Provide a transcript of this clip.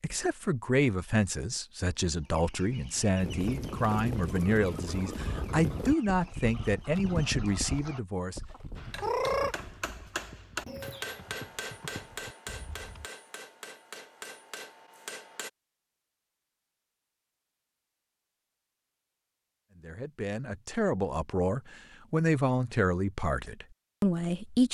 Except for grave offenses, such as adultery, insanity, crime, or venereal disease, I do not think that anyone should receive a divorce and there had been a terrible uproar when they voluntarily parted. Each